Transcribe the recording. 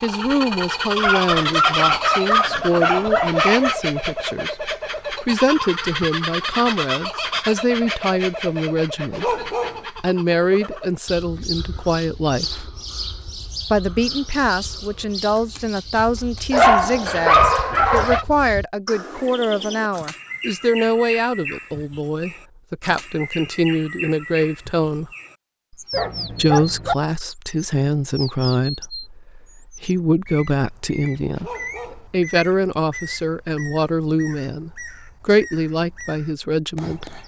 His room was hung round with boxing, sporting, and dancing pictures, presented to him by comrades as they retired from the regiment and married and settled into quiet life. By the beaten path, which indulged in 1,000 teasing zigzags, it required a good quarter of an hour. "Is there no way out of it, old boy?" the captain continued in a grave tone. Joe's clasped his hands and cried. He would go back to India. A veteran officer and Waterloo man, greatly liked by his regiment,